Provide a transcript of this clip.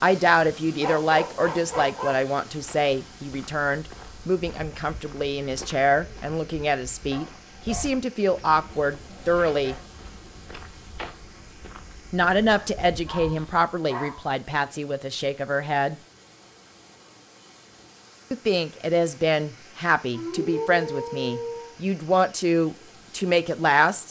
I doubt if you'd either like or dislike what I want to say," he returned, moving uncomfortably in his chair and looking at his feet. He seemed to feel awkward thoroughly. "Not enough to educate him properly," replied Patsy, with a shake of her head. "You think it has been happy to be friends with me. You'd want to make it last?"